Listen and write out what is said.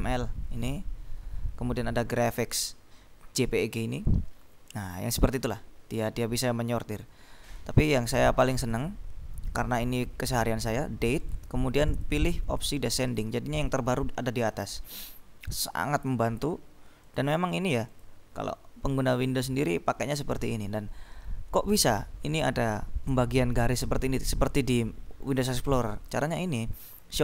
ini, kemudian ada graphics JPEG ini. Nah, yang seperti itulah dia bisa menyortir. Tapi yang saya paling seneng karena ini keseharian saya, date, kemudian pilih opsi descending, jadinya yang terbaru ada di atas. Sangat membantu. Dan memang ini ya, kalau pengguna Windows sendiri pakainya seperti ini. Dan kok bisa ini ada pembagian garis seperti ini, seperti di Windows Explorer? Caranya ini,